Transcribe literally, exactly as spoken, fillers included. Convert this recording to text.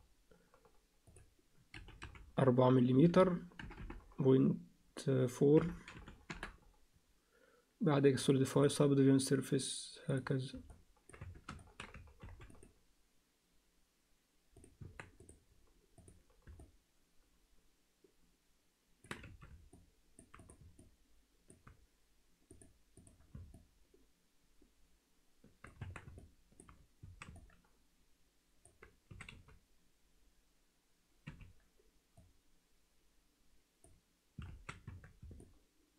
أربعة مليمتر بوينت فور. بعد كده solidify subdivision surface هكذا.